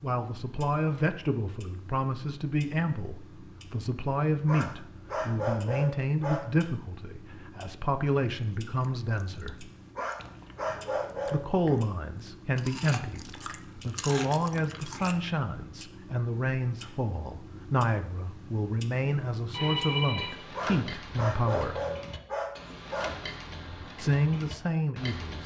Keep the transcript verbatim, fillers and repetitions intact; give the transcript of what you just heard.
While the supply of vegetable food promises to be ample, the supply of meat will be maintained with difficulty as population becomes denser. The coal mines can be emptied, but so long as the sun shines and the rains fall, Niagara will remain as a source of light, heat, and power. Seeing the same evils